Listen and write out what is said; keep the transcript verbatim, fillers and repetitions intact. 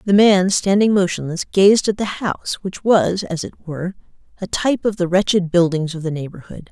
The man, standing motionless, gazed at the house, which was, as it were, a type of the wretched buildings of the neighborhood.